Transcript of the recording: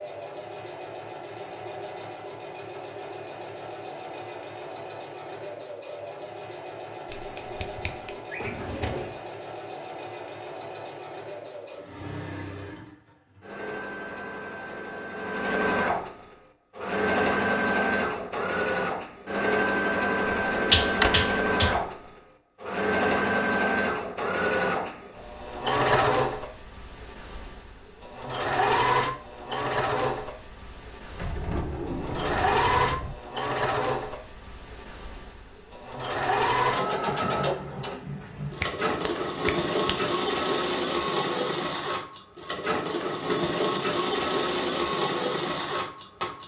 (no speech)